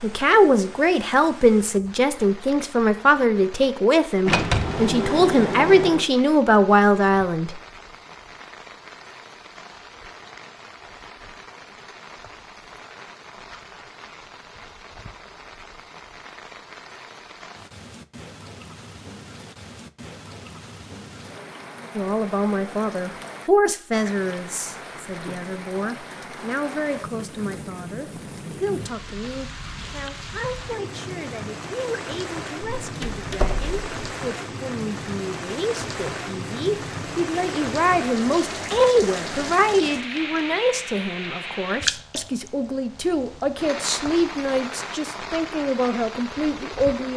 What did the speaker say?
The cow was great help in suggesting things for my father to take with him, and she told him everything she knew about Wild Island. All about my father. Horse feathers, said the other boar, now very close to my father. Don't talk to me. Now, I'm quite sure that if we were able to rescue the dragon, which wouldn't be wasted easy, he'd let you ride him most anywhere, provided you were nice to him, of course. Husky's ugly too. I can't sleep nights just thinking about how completely ugly